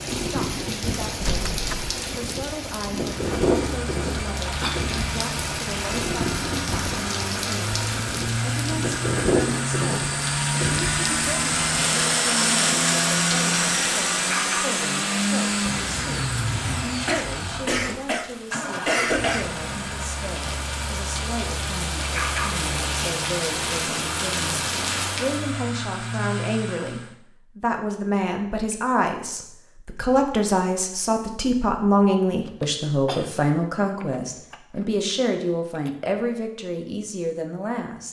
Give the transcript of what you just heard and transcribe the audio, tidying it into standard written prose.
Stop, evacuating. Her startled eyes were close to the mother, and flashed to the low side teapot in the room. Everyone stood and said, "Who is to be ready?" William Henshaw frowned angrily. That was the man, but his eyes, the collector's eyes, sought the teapot longingly. Wish the hope of final conquest, and be assured you will find every victory easier than the last.